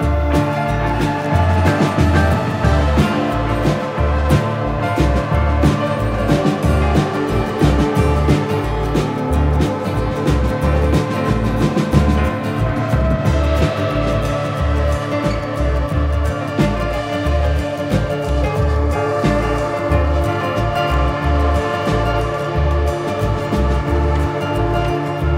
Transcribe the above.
(no speech)